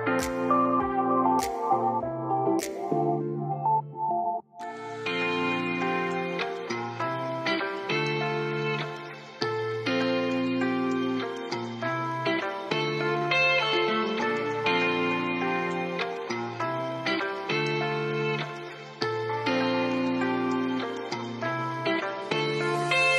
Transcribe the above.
(no speech)